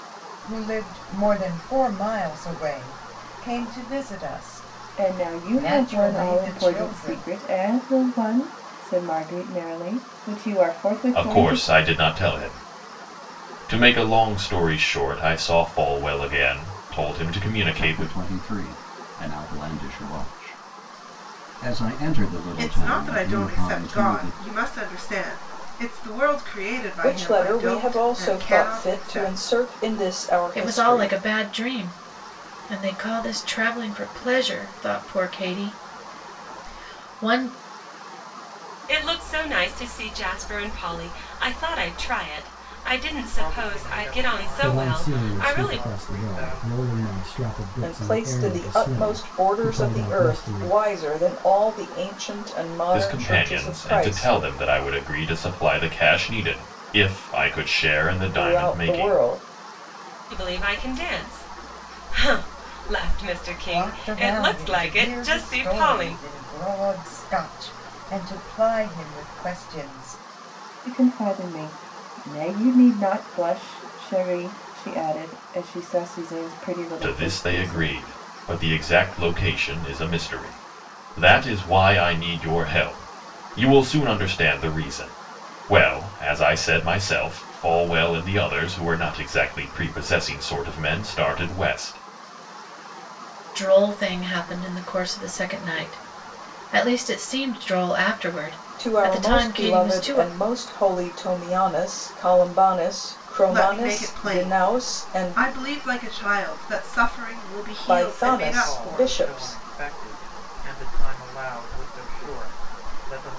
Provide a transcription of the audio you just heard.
who lived more than 4 miles away, came to visit us. And now you have one all-important secret, and the one, said Marguerite merrily, which you are forthwith. Of course, I did not tell him. To make a long story short, I saw Falwell again, told him to communicate with 23, an outlandish watch. As I entered the little town, it's not that I don't accept God. You must understand. It's the world created by Him. Which letter we have also thought fit to insert in this our history. It was all like a bad dream. And they call this traveling for pleasure, thought poor Katie. It looked so nice to see Jasper and Polly. I thought I'd try it. I didn't suppose I'd get on so well. I really and placed in the utmost borders of the earth, wiser than all the ancient and modern churches of Christ, and to tell them that I would agree to supply the cash needed, if I could share in the diamond making. You believe I can dance? Huh, laughed Mr. King. It looks like it. Just see Polly. Broad Scotch, and to ply him with questions. You confide in me. Nay, you need not blush, chérie, she added, as she saw Suzanne's pretty little face. To this they agreed, but the exact location is a mystery. That is why I need your help. You will soon understand the reason. Well, as I said myself, Falwell and the others, who were not exactly prepossessing sort of men, started west. Droll thing happened in the course of the second night. At least it seemed droll afterward. To our most beloved and most holy Tomianus, Columbanus, Chromanus, Danaus, and I believe like a child that suffering will be healed and made up for. Bishops. And the time allowed was so short that the